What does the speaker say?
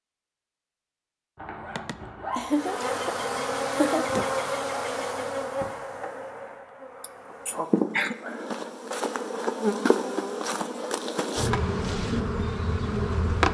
(no speech)